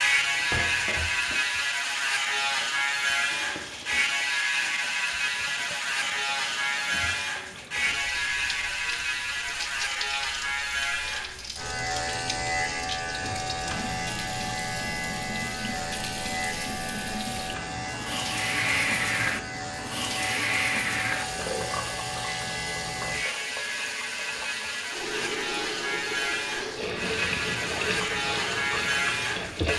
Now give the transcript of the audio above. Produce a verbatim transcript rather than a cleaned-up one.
(no speech)